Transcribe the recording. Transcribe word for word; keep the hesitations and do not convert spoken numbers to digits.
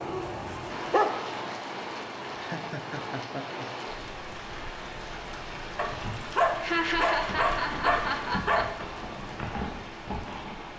(no speech)